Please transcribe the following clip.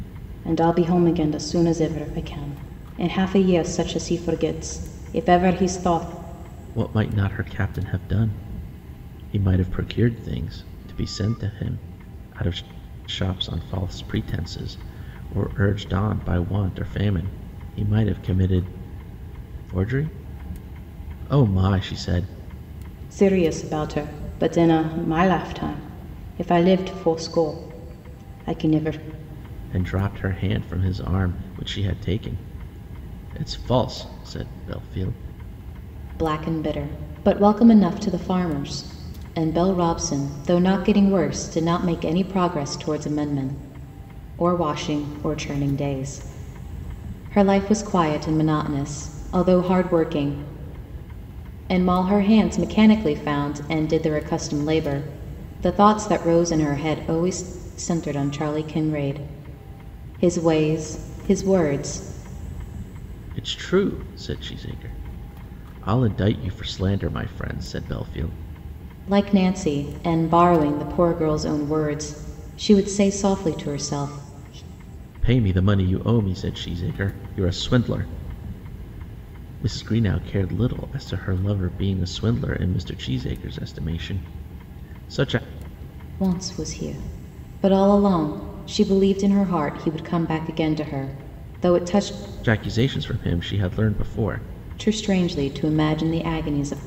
And I'll be home again as soon as ever I can. In half a year such as he forgets, if ever he's thought. What might not her captain have done? He might have procured things to be sent to him out of shops on false pretenses, or urged on by want or famine. He might have committed forgery? Oh my, she said. Serious about her, but in my lifetime, if I lived 80, I can never. And dropped her hand from his arm, which she had taken. It's false, said Belfield. Black and bitter, but welcome enough to the farmers. And Belle Robson, though not getting worse, did not make any progress towards amendment, or washing, or churning days. Her life was quiet and monotonous, although hard-working, and while her hands mechanically found and did their accustomed labor, the thoughts that rose in her head always centered on Charlie Kinraid, his ways, his words. It's true, said Cheesacre. I'll indict you for slander, my friend, said Belfield. Like Nancy, and borrowing the poor girl's own words, she would say softly to herself, Pay me the money you owe me, said Cheesacre. You're a swindler. Mrs. Greenow cared little as to her lover being a swindler in Mr. Cheesacre's estimation. Once was here, but all along she believed in her heart he would come back again to her, though it touched accusations from him she had learned before. Too strangely to imagine the agonies of